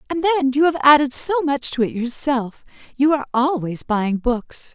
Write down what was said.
And then you have added so much to it yourself. You are always buying books.